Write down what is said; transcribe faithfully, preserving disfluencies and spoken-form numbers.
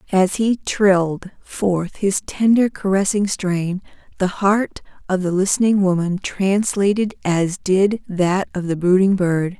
As he trilled forth his tender, caressing strain, the heart of the listening woman translated as did that of the brooding bird.